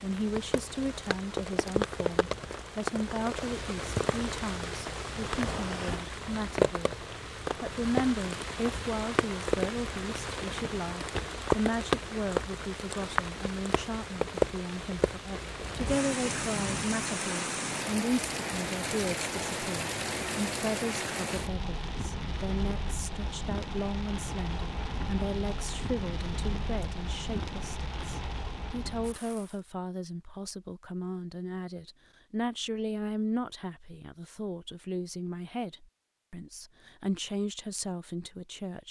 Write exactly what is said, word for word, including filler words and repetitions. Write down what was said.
When he wishes to return to his own form, let him bow to the east three times, repeating the Matterhorn. But remember, if while he is royal beast he should lie, the magic word would be forgotten and the enchantment would be on him forever. Together they cried Matterhorn, and instantly their beards disappeared, and feathers covered their heads. Their necks stretched out long and slender, and their legs shriveled into red and shapeless sticks. He told her of her father's impossible command and added, "Naturally I am not happy at the thought of losing my head, Prince," and changed herself into a church